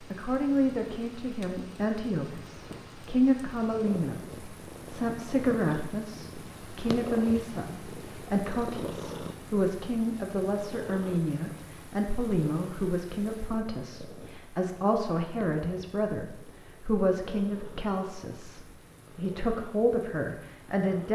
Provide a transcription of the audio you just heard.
Accordingly there came to him Antiochus, king of Camalina, Sampsigerathnus, king of Emesa, and Cotys, who was king of the Lesser Armenia, and Polemo, who was king of Pontus, as also Herod his brother, who was king of Chalcis. He took hold of her and